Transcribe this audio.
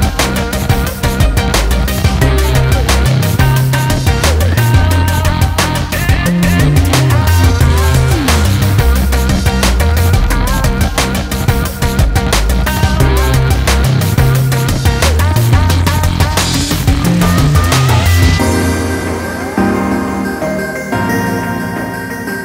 (no speech)